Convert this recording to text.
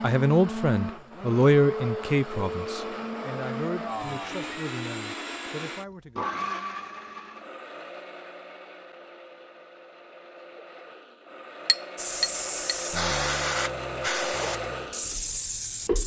I have an old friend, a lawyer in K province, and I heard from a trustworthy man that if I were to go...